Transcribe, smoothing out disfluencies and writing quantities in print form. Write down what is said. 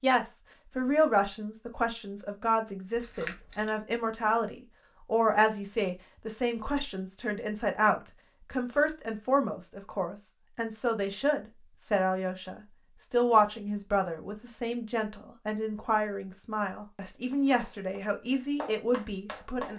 Yes, for real Russians the questions of God's existence and of immortality, or, as you say, the same questions turned inside out, come first and foremost, of course, and so they should," said Alyosha, still watching his brother with the same gentle and inquiring smile. "Even yesterday how easy it would be to put an